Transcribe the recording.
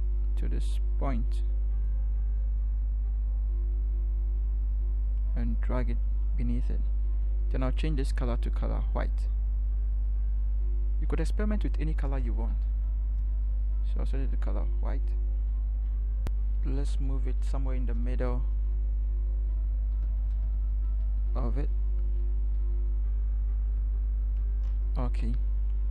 to this point and drag it beneath it. Then I'll change this color to color white. You could experiment with any color you want. So I'll set it to color white. Let's move it somewhere in the middle of it. Okay.